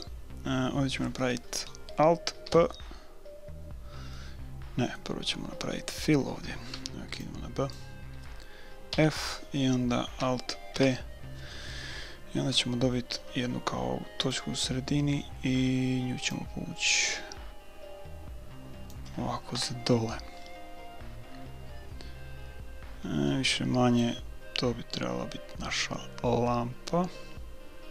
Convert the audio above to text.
Ovdje ćemo napraviti Alt P. Ne, prvo ćemo napraviti fill ovdje. Ok, idemo na B. F i onda Alt P. I onda ćemo dobiti jednu kao točku u sredini i nju ćemo povući ovako za dole. Više manje to bi trebala biti naša lampa.